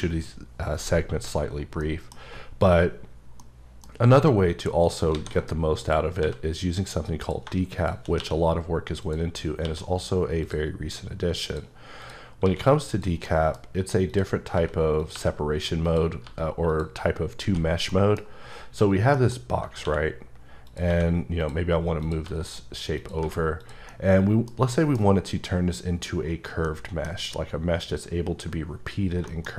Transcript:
these segments slightly brief. But another way to also get the most out of it is using something called decap, which a lot of work has went into and is also a very recent addition. When it comes to decap, it's a different type of separation mode or type of 2-mesh mode. So we have this box, right? And maybe I want to move this shape over, and let's say we wanted to turn this into a curved mesh, like a mesh that's able to be repeated and curved.